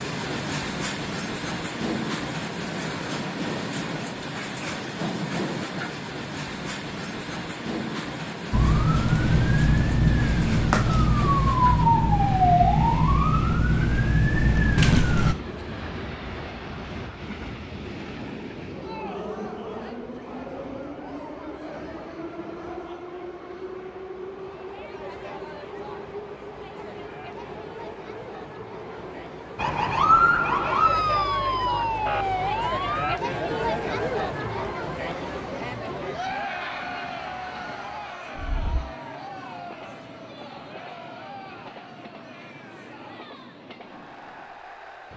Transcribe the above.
(no speech)